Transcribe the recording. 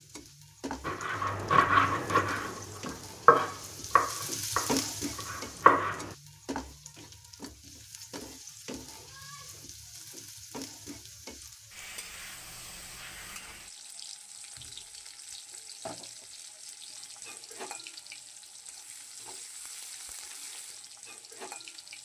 (no speech)